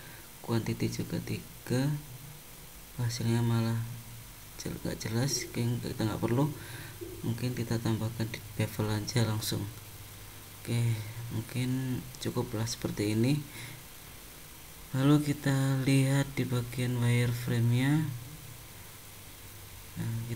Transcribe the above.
Kuantiti juga 3, hasilnya malah gak jelas, kita nggak perlu, mungkin kita tambahkan di bevel aja langsung. Oke, mungkin cukuplah seperti ini. Lalu kita lihat di bagian wireframe nya.